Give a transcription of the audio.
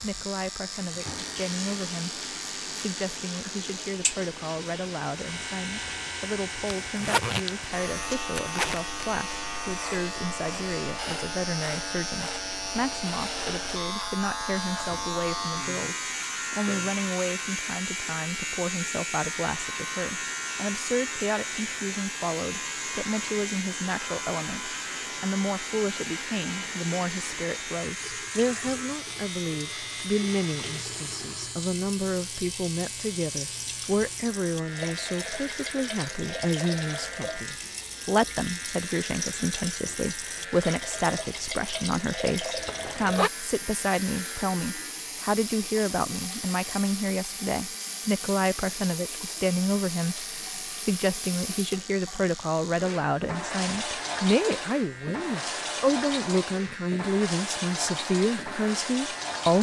Nikolai Parfenovich was standing over him, suggesting that he should hear the protocol read aloud and sign it. The little Pole turned out to be a retired official of the 12th class, who had served in Siberia as a veterinary surgeon. Maximov, it appeared, could not tear himself away from the girls, only running away from time to time to pour himself out a glass of liqueur. An absurd, chaotic confusion followed, but Mitya was in his natural element, and the more foolish it became, the more his spirits rose. There have not, I believe, been many instances of a number of people met together where everyone was so perfectly happy as in this company. Let them, said Grushenka sententiously, with an ecstatic expression on her face. Come, sit beside me, tell me, how did you hear about me and my coming here yesterday? Nikolai Parfenovich was standing over him, suggesting that he should hear the protocol read aloud and sign it. Nay, I will. Oh, don't look unkindly thus, my Sophia, cries he. Oh,